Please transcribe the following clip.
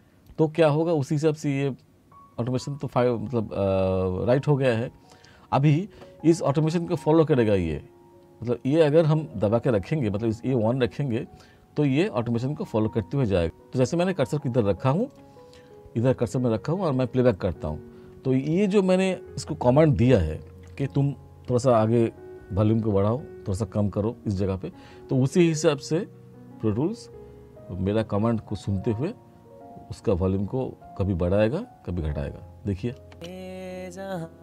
तो क्या होगा, उसी हिसाब से ये ऑटोमेशन तो मतलब राइट हो गया है। अभी इस ऑटोमेशन को फॉलो करेगा ये, मतलब ये अगर हम दबा के रखेंगे, मतलब ये ऑन रखेंगे तो ये ऑटोमेशन को फॉलो करते हुए जाएगा। तो जैसे मैंने कर्सर को इधर रखा हूँ, इधर कर्सर में रखा हूँ और मैं प्लेबैक करता हूँ, तो ये जो मैंने इसको कमांड दिया है कि तुम थोड़ा सा आगे वॉल्यूम को बढ़ाओ, थोड़ा सा कम करो इस जगह पे, तो उसी हिसाब से प्रो टूल्स मेरा कमांड को सुनते हुए उसका वॉल्यूम को कभी बढ़ाएगा कभी घटाएगा। देखिए